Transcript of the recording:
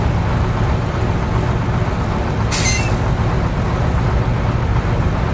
(no speech)